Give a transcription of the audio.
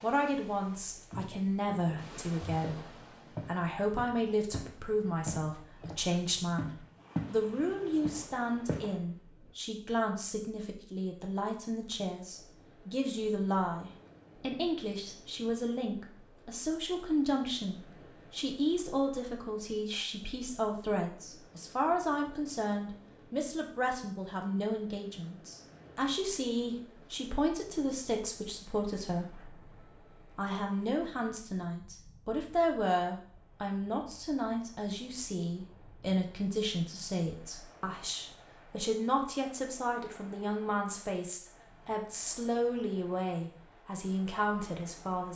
What I did once, I can never do again, and I hope I may live to prove myself a changed man. The room you stand in, she glanced significantly at the light and the chairs, gives you the lie. In English, she was a link, a social conjunction. She eased all difficulties, she pieced all threads. As far as I'm concerned, Miss Le Breton will have no engagements. As you see, she pointed to the sticks which supported her. I have no hands tonight, but if there were, I am not tonight, as you see, in a condition to say it. Ash, which had not yet subsided from the young man's face, ebbed slowly away as he encountered his father's